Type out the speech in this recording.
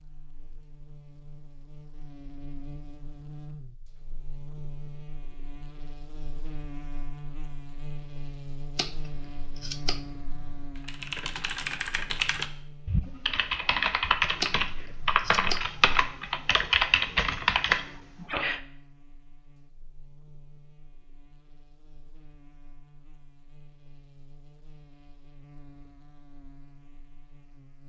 (no speech)